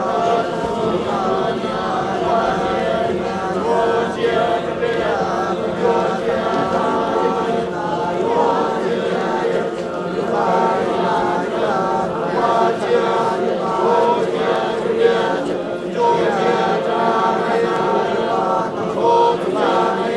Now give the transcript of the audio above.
(no speech)